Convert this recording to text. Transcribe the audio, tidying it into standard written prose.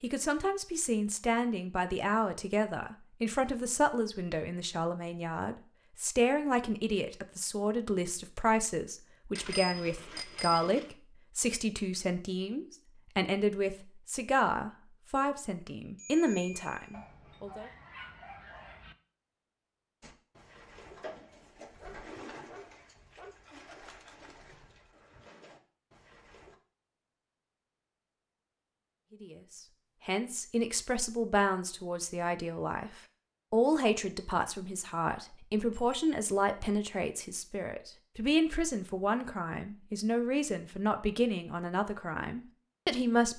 He could sometimes be seen standing by the hour together, in front of the sutler's window in the Charlemagne yard, staring like an idiot at the sordid list of prices, which began with garlic, 62 centimes, and ended with cigar, 5 centimes. In the meantime, although... hideous, hence inexpressible bounds towards the ideal life. All hatred departs from his heart, in proportion as light penetrates his spirit. To be in prison for one crime is no reason for not beginning on another crime. That he must